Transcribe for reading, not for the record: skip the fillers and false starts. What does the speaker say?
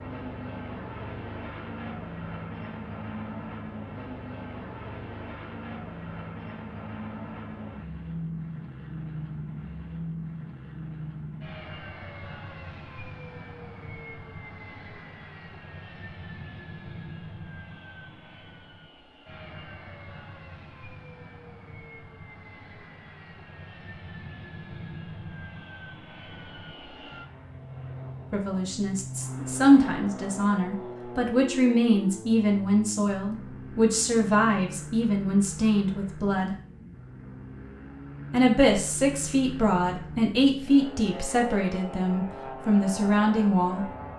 Revolutionists sometimes dishonor, but which remains even when soiled, which survives even when stained with blood. An abyss 6 feet broad and 8 feet deep separated them from the surrounding wall.